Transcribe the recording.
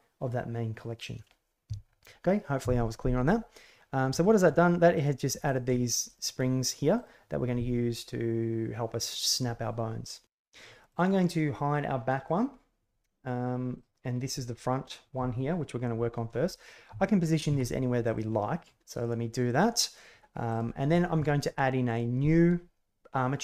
of that main collection. Okay, hopefully I was clear on that. So what has that done? That it has just added these springs here that we're going to use to help us snap our bones. I'm going to hide our back one. And this is the front one here, which we're going to work on first. I can position this anywhere that we like. So let me do that. And then I'm going to add in a new armature